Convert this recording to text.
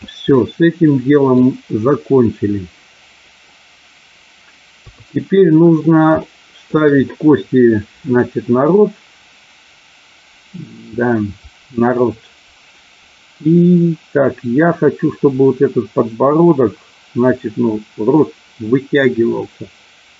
Все, с этим делом закончили. Теперь нужно ставить кости, значит, на рот. Да, на рот. И так, я хочу, чтобы вот этот подбородок, значит, ну, рот вытягивался.